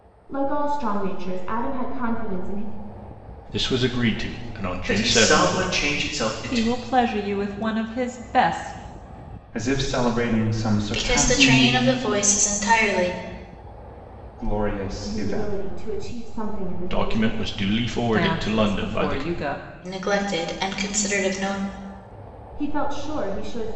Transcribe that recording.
Like all strong natures, Adam had confidence in him. This was agreed to, and on June 7th... Does Salva change itself into... He will pleasure you with one of his best. As if celebrating some surpassing... Because the training of the voice is entirely... glorious event. Document was duly forwarded to London by the... neglected and considered of no... He felt sure he should...